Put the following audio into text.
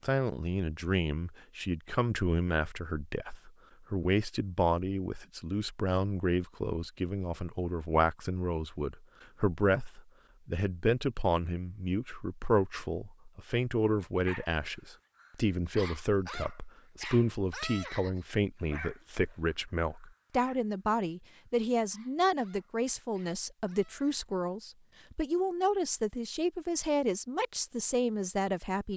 Silently, in a dream, she had come to him after her death, her wasted body with its loose brown grave clothes giving off an odor of wax and rosewood, her breath, that had bent upon him, mute, reproachful, a faint odor of wetted ashes. Stephen filled a third cup, a spoonful of tea coloring faintly the thick, rich milk. Doubt in the body that he has none of the gracefulness of the true squirrels, but you will notice that the shape of his head is much the same as that of Happy